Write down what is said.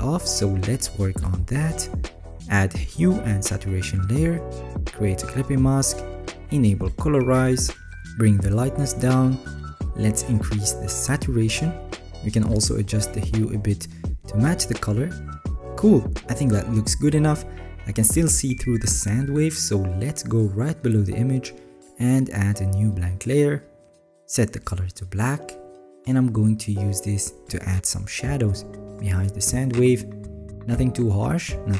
off, so let's work on that. Add hue and saturation layer, create a clipping mask, enable colorize, bring the lightness down. Let's increase the saturation. You can also adjust the hue a bit to match the color. Cool, I think that looks good enough. I can still see through the sand wave, so let's go right below the image and add a new blank layer. Set the color to black, and I'm going to use this to add some shadows behind the sand wave. Nothing too harsh, not